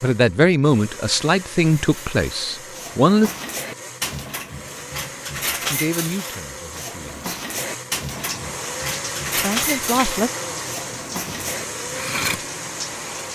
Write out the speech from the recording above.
But at that very moment, a slight thing took place. One gave a new turn to her feelings. Franklin's lost.